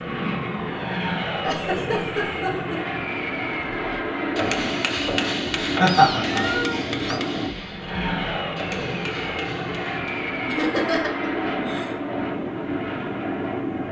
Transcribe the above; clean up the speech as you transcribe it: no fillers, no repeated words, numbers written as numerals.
(no speech)